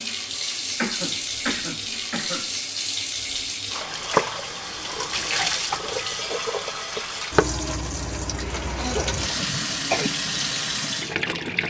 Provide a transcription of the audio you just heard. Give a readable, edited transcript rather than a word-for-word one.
(no speech)